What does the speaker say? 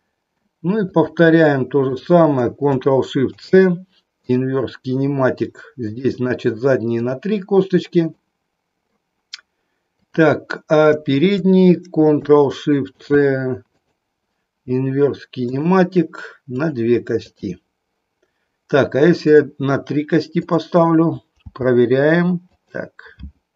Ну и повторяем то же самое. Ctrl-Shift-C. Inverse Kinematic. Здесь, значит, задние на 3 косточки. Так, а передний Ctrl-Shift-C. Inverse Kinematic на 2 кости. Так, а если я на 3 кости поставлю? Проверяем. Так.